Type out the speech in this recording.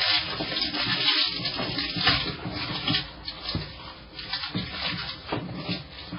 (no speech)